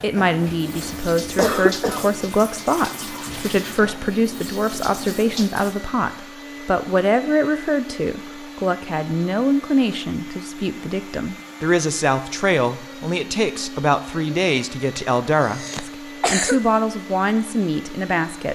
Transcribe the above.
It might indeed be supposed to refer to the course of Gluck's thoughts, which had first produced the dwarf's observations out of the pot, but whatever it referred to, Gluck had no inclination to dispute the dictum. There is a south trail, only it takes about 3 days to get to Eldara. And 2 bottles of wine and some meat in a basket.